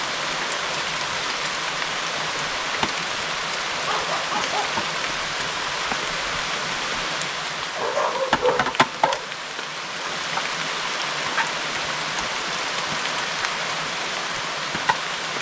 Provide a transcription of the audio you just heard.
(no speech)